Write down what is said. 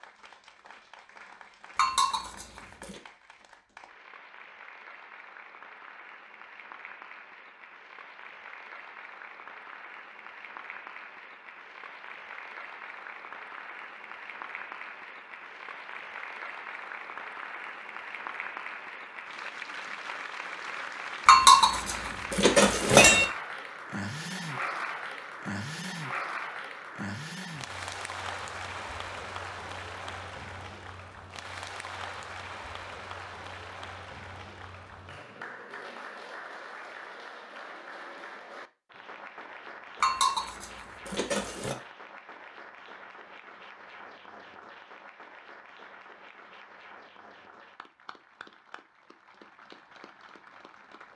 (no speech)